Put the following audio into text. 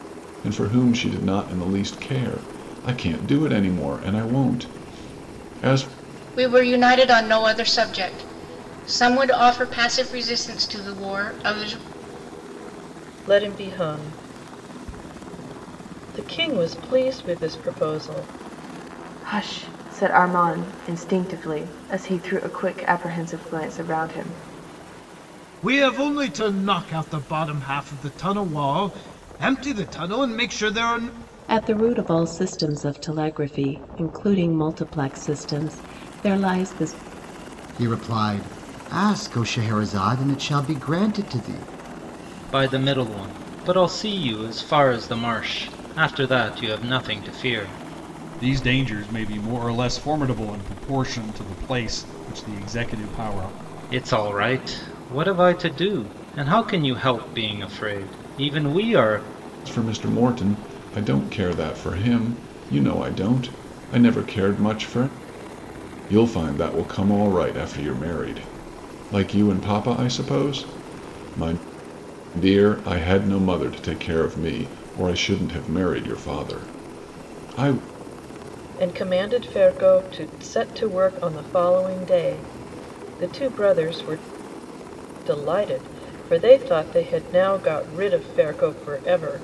and for whom she did not in the least care. I can't do it anymore, and I won't. We were united on no other subject. Some would offer passive resistance to the war, others... let him be hung. The king was pleased with this proposal. Hush, said Armand instinctively, as he threw a quick, apprehensive glance around him. We have only to knock out the bottom half of the tunnel wall, empty the tunnel, and make sure there are... At the root of all systems of telegraphy, including multiplex systems, there lies this... He replied, Ask, O Scheherazade, and it shall be granted to thee. By the middle one, but I'll see you as far as the marsh. After that, you have nothing to fear. These dangers may be more or less formidable in proportion to the place which the executive power... It's all right. What have I to do? And how can you help being afraid? Even we are... As for Mr. Morton, I don't care that for him. You know I don't. I never cared much for it. You'll find that will come all right after you're married. Like you and Papa, I suppose? My dear, I had no mother to take care of me, or I shouldn't have married your father. And commanded Ferko to set to work on the following day. The two brothers were delighted, for they thought they had now got rid of Ferko forever.